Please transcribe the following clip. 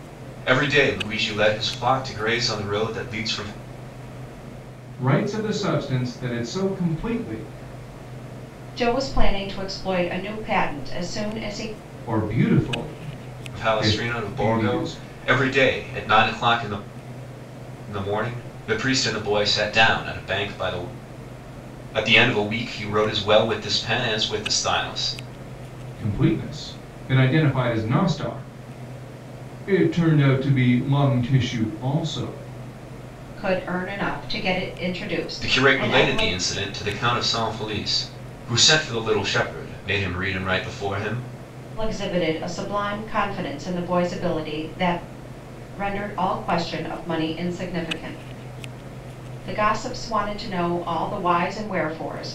Every day, Luigi led his flock to graze on the road that leads from right to the substance that it so completely. Joe was planning to exploit a new patent as soon as he... Or beautiful. Palestrina to Borgo. Every day, at 9 o'clock in the morning, the priest and the boy sat down at a bank by the... At the end of a week, he wrote as well with this pen as with the stylus. Completeness. Been identified as Nostar. It turned out to be lung tissue also. Could earn enough to get it introduced. The curate related the incident to the Count of Saint Felice, who sent for the little shepherd, made him read and write before him. Exhibited a sublime confidence in the boy's ability that rendered all question of money insignificant. The gossips wanted to know all the whys and wherefores